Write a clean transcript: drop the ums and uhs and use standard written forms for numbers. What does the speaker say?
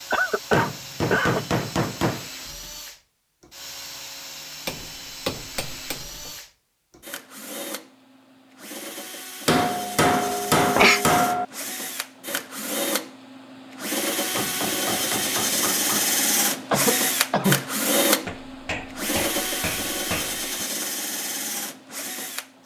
(no speech)